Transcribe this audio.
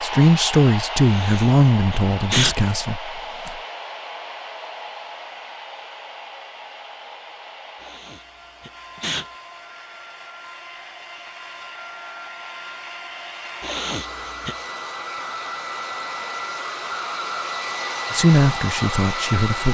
Strange stories, too, have long been told of this castle. Soon after, she thought she heard a footstep.